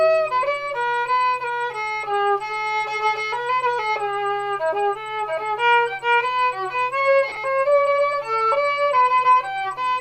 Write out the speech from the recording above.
(no speech)